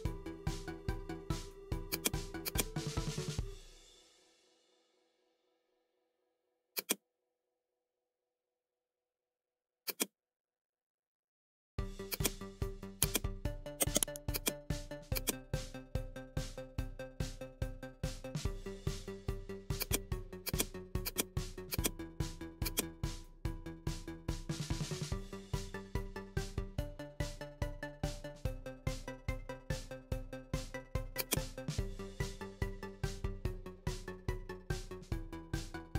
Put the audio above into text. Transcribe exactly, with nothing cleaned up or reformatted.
(no speech)